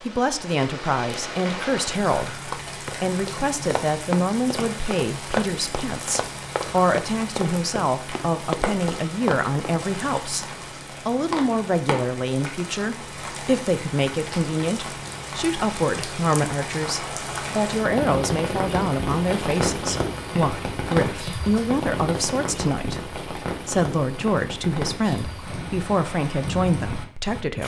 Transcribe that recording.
He blessed the enterprise and cursed Harold, and requested that the Normans would pay Peter's pence, or a tax to himself of a penny a year on every house, a little more regularly in future, if they could make it convenient. Shoot upward, Norman archers, that your arrows may fall down upon their faces. Why, Griff, you're rather out of sorts tonight, said Lord George to his friend, before Frank had joined them, protected him.